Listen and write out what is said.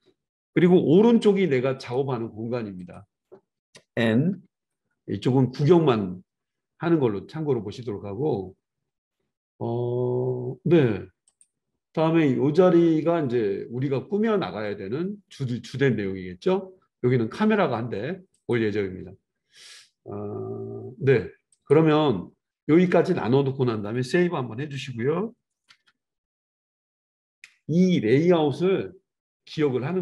그리고 오른쪽이 내가 작업하는 공간입니다. N. 이쪽은 구경만 하는 걸로 참고로 보시도록 하고, 네. 다음에 이 자리가 이제 우리가 꾸며 나가야 되는 주된 내용이겠죠. 여기는 카메라가 한 대 올 예정입니다. 네. 그러면 여기까지 나눠놓고 난 다음에 세이브 한번 해주시고요. 이 레이아웃을 기억을 하는